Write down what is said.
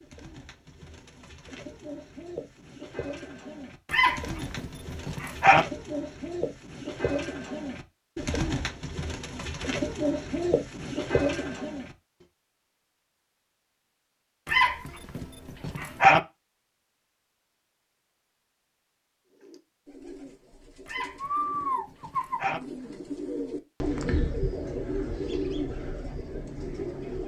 (no speech)